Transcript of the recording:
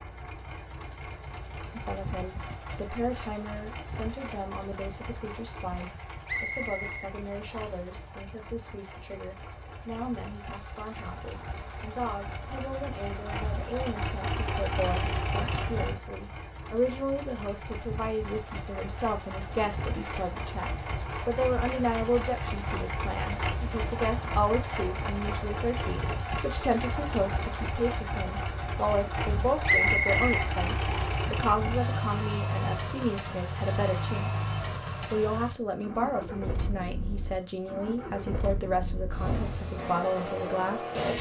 in front of him. The paratimer centered them on the base of the creature's spine, just above its secondary shoulders, and carefully squeezed the trigger. Now and then he passed farmhouses, and dogs, puzzled and angered by the alien scent his foot bore, barked furiously. Originally, the host had provided whiskey for himself and his guest at these pleasant chats, but there were undeniable objections to this plan, because the guest always proved unusually thirsty, which tempted his host to keep pace with him, while if they both drank at their own expense, the causes of economy and abstemiousness had a better chance. "Well, you'll have to let me borrow from you tonight," he said genially, as he poured the rest of the contents of his bottle into the glass.